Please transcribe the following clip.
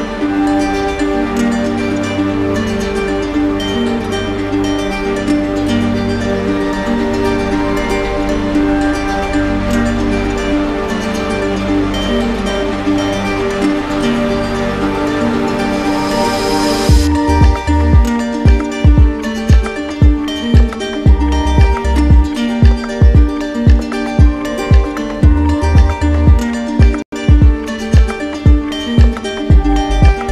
(no speech)